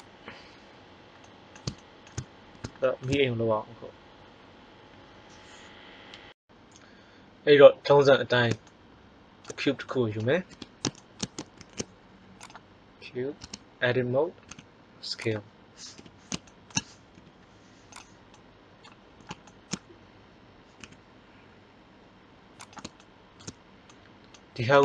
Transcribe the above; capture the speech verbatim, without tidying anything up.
မီးအိမ်လို့အောင်အခုအဲ့တော့ထုံးစံအတိုင်း cube တစ်ခုယူမယ် cube edit mode scaleဒီဟာ